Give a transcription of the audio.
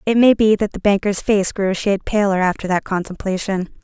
It may be that the banker's face grew a shade paler after that contemplation.